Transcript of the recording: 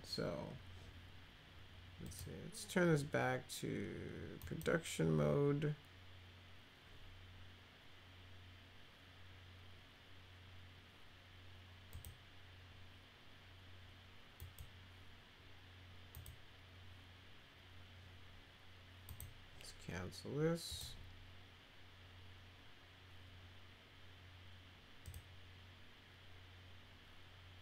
So let's see, let's turn this back to production mode. Let's cancel this.